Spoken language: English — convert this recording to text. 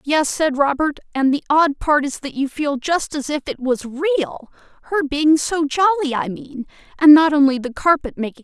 "Yes," said Robert, "and the odd part is that you feel just as if it was real. Her being so jolly, I mean. And not only the carpet making,